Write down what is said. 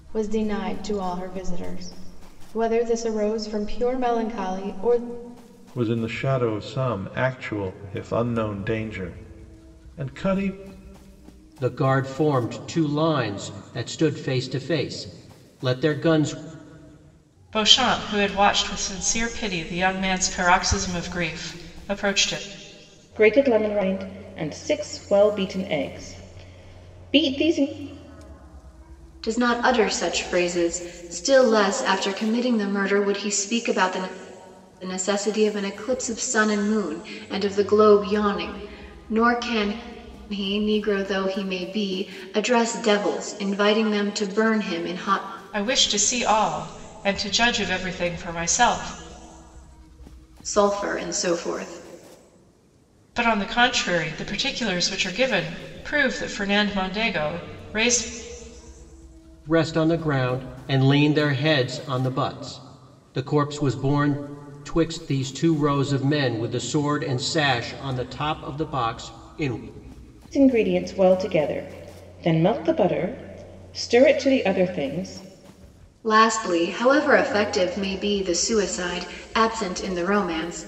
was denied to all her visitors. Whether this arose from pure melancholy, or was in the shadow of some actual, if unknown, danger. And Cutty... The guard formed 2 lines that stood face to face. Let their guns... Beauchamp, who had watched with sincere pity the young man's paroxysm of grief, approached him. Grated lemon rind and 6 well-beaten eggs. Beat these... Does not utter such phrases, still less after committing the murder would he speak about the necessity of an eclipse of sun and moon, and of the globe yawning, nor can he, Negro though he may be, address devils, inviting them to burn him in hot... I wish to see all, and to judge of everything for myself. Sulphur and so forth. But on the contrary, the particulars which are given prove that Fernand Mondego rest on the ground and leaned their heads on the butts. The corpse was borne twixt these 2 rows of men with the sword and sash on the top of the box in ingredients well together, then melt the butter, stir it to the other things. Lastly, however effective may be the suicide absent in the romance,